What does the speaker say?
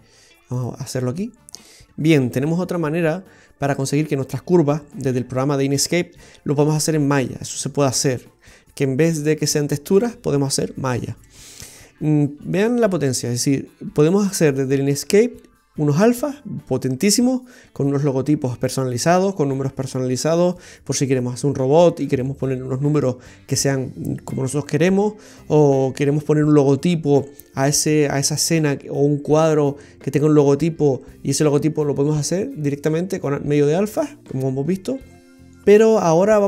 Vamos a hacerlo aquí. Bien, tenemos otra manera para conseguir que nuestras curvas desde el programa de Inkscape lo podemos hacer en malla. Eso se puede hacer, que en vez de que sean texturas podemos hacer malla. Vean la potencia, es decir, podemos hacer desde el Inkscape unos alfas potentísimos con unos logotipos personalizados, con números personalizados por si queremos hacer un robot y queremos poner unos números que sean como nosotros queremos, o queremos poner un logotipo a esa escena o un cuadro que tenga un logotipo, y ese logotipo lo podemos hacer directamente con medio de alfas, como hemos visto. Pero ahora